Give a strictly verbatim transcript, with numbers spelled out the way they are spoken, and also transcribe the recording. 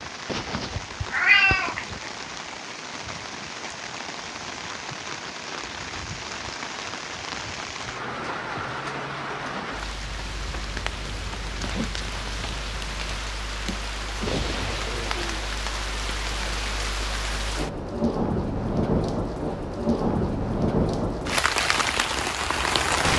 (no speech)